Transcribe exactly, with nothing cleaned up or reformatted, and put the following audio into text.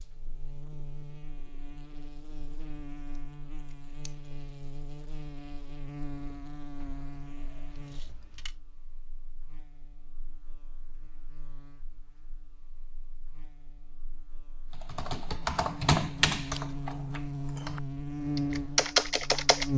(no speech)